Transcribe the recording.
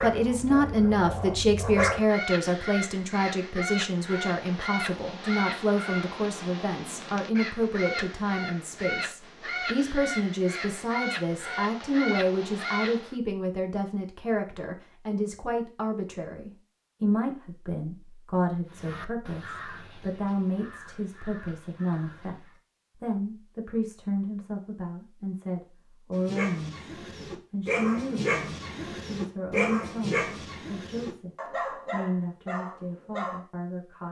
But it is not enough that Shakespeare's characters are placed in tragic positions which are impossible, do not flow from the course of events, are inappropriate to time and space. These personages, besides this, act in a way which is out of keeping with their definite character and is quite arbitrary. He might have been, God had so purposed, but thou madest his purpose of none effect. Then the priest turned himself about and said, Orlando. And she knew it was her own son, Joseph, named after his dear father, Father